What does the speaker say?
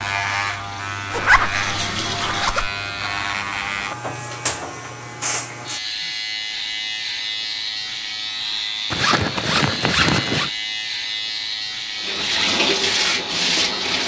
(no speech)